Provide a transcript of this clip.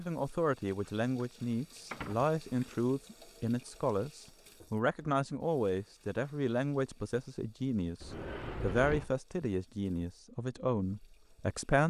Giving authority which language needs lies in truth in its scholars, who recognizing always that every language possesses a genius, a very fastidious genius of its own, expand